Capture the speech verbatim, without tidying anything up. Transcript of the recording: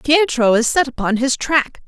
Pietro is set upon his track.